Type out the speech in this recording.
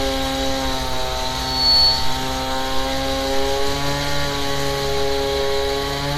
(no speech)